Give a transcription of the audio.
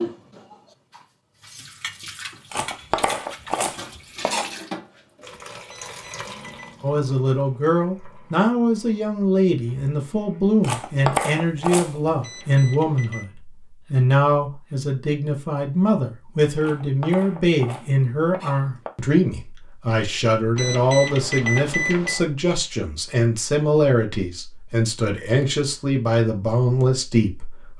Was a little girl, now is a young lady in the full bloom and energy of love and womanhood, and now is a dignified mother with her demure babe in her arms. Dreaming, I shuddered at all the significant suggestions and similarities, and stood anxiously by the boundless deep